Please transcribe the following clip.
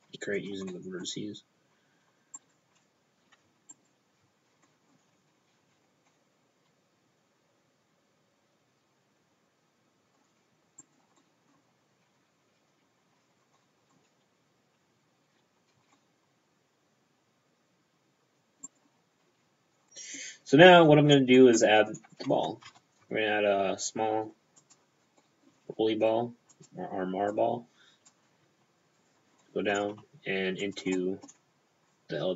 create using the vertices. So now what I'm going to do is add the ball. We're going to add a small goalie ball, or Armar ball. Go down and into the